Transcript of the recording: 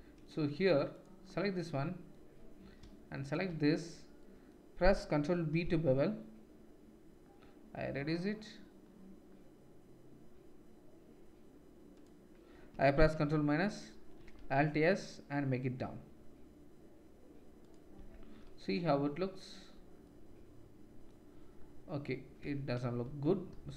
So here select this one and select this, press Ctrl B to bevel. I reduce it. I press Ctrl minus Alt S and make it down. See how it looks. Okay, it doesn't look good.